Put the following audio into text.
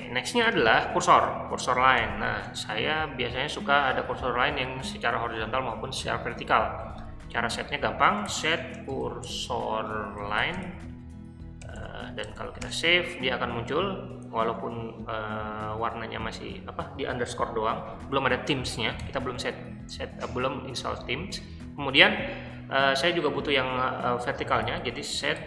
Nextnya adalah kursor line. Nah, saya biasanya suka ada kursor line yang secara horizontal maupun secara vertikal. Cara setnya gampang, set kursor line, dan kalau kita save dia akan muncul walaupun warnanya masih di underscore doang, belum ada Teams-nya, kita belum belum install Teams. Kemudian saya juga butuh yang vertikalnya, jadi set